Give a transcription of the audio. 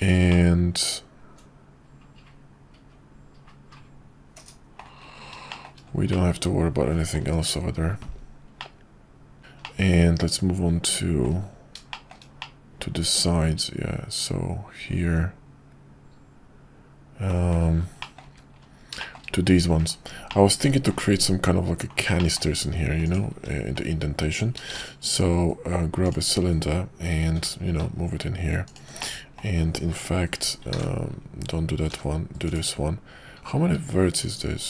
And we don't have to worry about anything else over there. And let's move on to the sides. Yeah, so here to these ones. I was thinking to create some kind of like a canisters in here, you know, in the indentation. So grab a cylinder and, you know, move it in here. And in fact, don't do that one, do this one. How many verts is this?